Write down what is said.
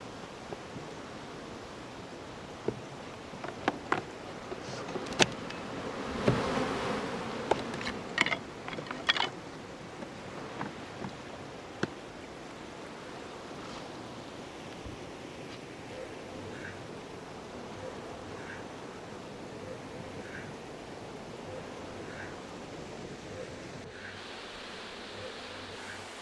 (no speech)